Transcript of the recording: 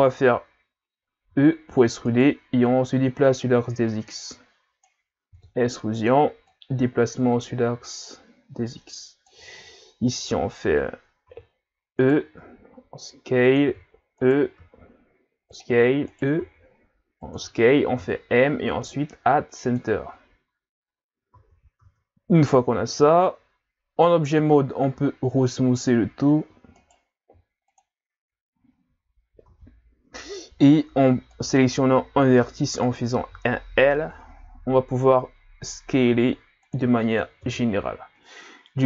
On va faire E pour extruder et on se déplace sur l'axe des X. Extrusion, déplacement sur l'axe des X. Ici on fait E, scale, E, scale, E, on scale, on fait M et ensuite add center. Une fois qu'on a ça, en objet mode, on peut resmousser le tout. Et en sélectionnant un vertice en faisant un L, on va pouvoir scaler de manière générale.